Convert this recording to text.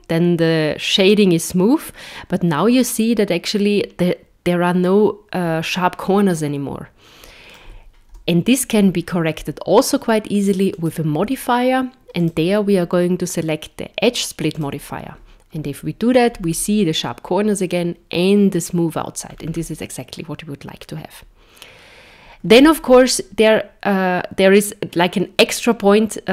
then the shading is smooth, but now you see that actually there are no sharp corners anymore. And this can be corrected also quite easily with a modifier, and there we are going to select the edge split modifier. And if we do that, we see the sharp corners again and the smooth outside, and this is exactly what we would like to have. Then of course there is like an extra point